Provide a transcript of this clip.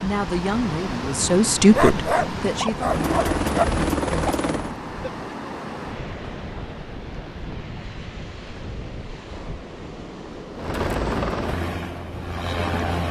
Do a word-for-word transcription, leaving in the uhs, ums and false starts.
Now the young lady was so stupid that she thought...